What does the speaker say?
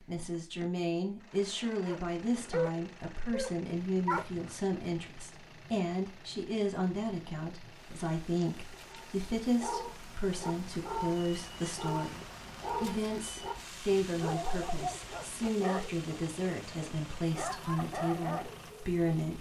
Mrs. Germain is surely by this time a person in whom you feel some interest, and she is on that account, as I think, the fittest person to close the story. Events favor my purpose soon after the dessert has been placed on the table. Spearmint